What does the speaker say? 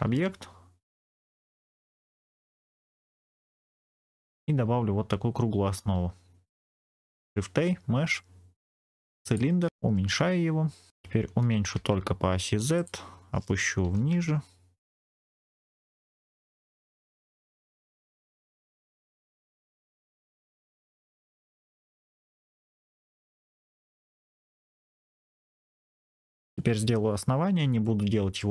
объект. И добавлю вот такую круглую основу. Shift-A, Mesh, цилиндр, уменьшаю его. Теперь уменьшу только по оси Z, опущу ниже. Теперь сделаю основание, не буду делать его